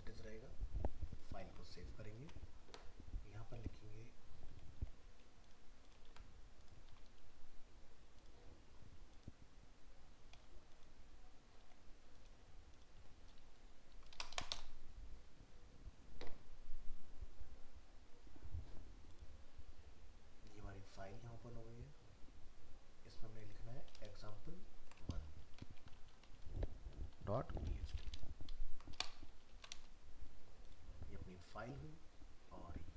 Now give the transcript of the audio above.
रहेगा। फाइल को सेव करेंगे, यहाँ पर लिखेंगे ये हमारी फाइल यहाँ ओपन हो गई है। इसमें हमें लिखना है example1.php। ये अपनी फाइल हुई और